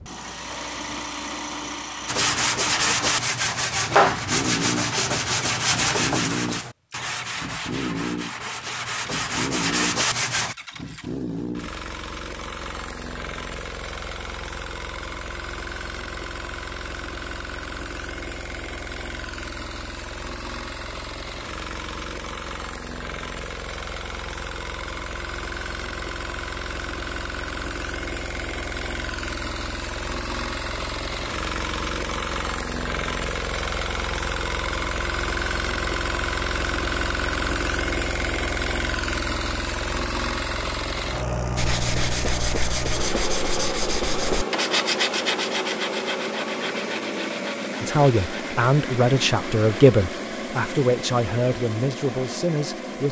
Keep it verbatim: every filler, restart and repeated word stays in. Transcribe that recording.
And read a chapter of Gibbon, after which I heard the miserable sinners